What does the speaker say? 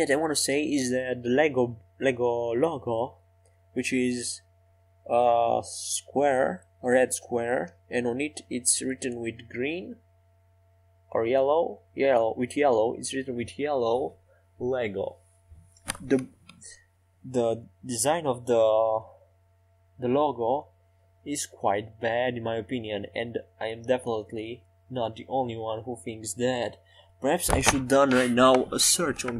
that I want to say is that the Lego logo, which is a square, a red square, and on it it's written with green or yellow. It's written with yellow Lego. The design of the logo is quite bad in my opinion, and I am definitely not the only one who thinks that. Perhaps I should done right now a search on